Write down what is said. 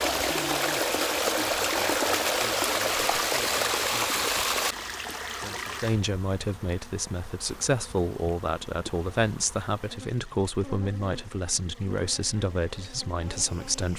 Danger might have made this method successful, or that, at all events, the habit of intercourse with women might have lessened neurosis and diverted his mind to some extent